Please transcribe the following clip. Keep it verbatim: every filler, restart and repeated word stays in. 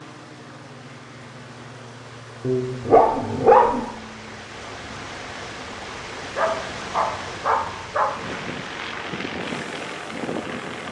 (no speech)